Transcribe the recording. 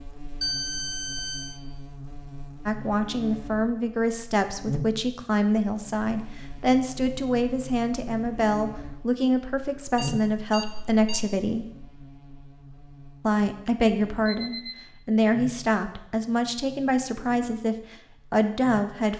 Back, watching the firm, vigorous steps with which he climbed the hillside, then stood to wave his hand to Emma Bell, looking a perfect specimen of health and activity. "I beg your pardon." And there he stopped, as much taken by surprise as if a dove had